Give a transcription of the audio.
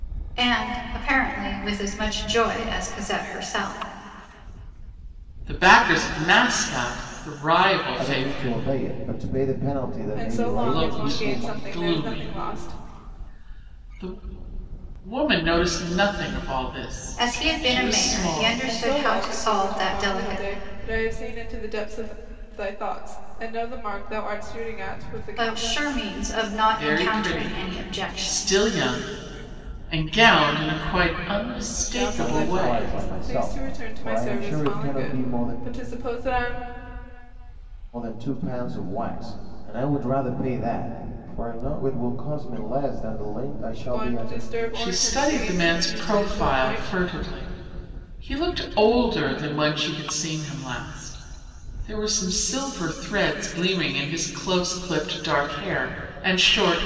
And, apparently, with as much joy as Cosette herself. The backers of the mascot, the rival favorite, to obey it, but to pay the penalty that and so long as you gain something, there's nothing lost. The woman noticed nothing of all this. As he had been a mayor, he understood how to solve that delicate. But I have seen into the depths of thy thoughts, and know the mark thou art shooting at with the of sure means of not encountering any objection. Still young, and gowned in a quite unmistakable way. Please to return to my service, sure but to suppose that I am more than 2 pounds of wax, and I would rather pay that, for I know it will cost me less than the length I shall be at. She studied the man's profile furtively. He looked older than when she had seen him last. There were some silver threads gleaming in his close-clipped dark hair and short